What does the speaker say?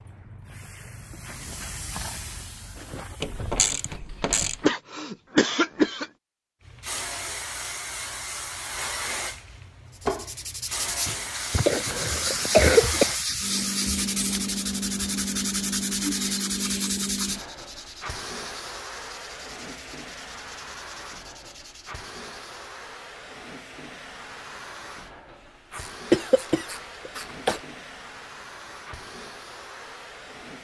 (no speech)